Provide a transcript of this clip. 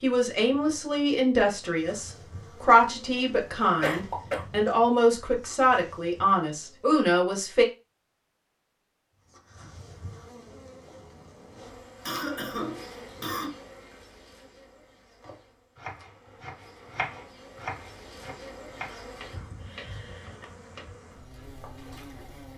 He was aimlessly industrious, crotchety but kind, and almost quixotically honest. Una was